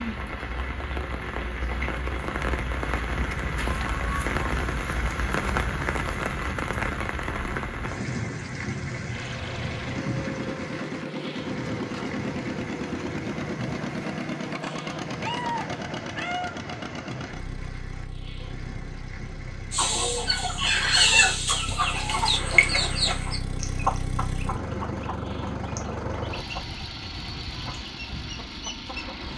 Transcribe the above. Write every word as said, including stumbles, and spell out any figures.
(no speech)